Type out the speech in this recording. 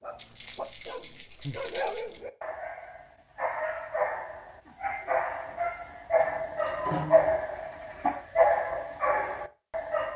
(no speech)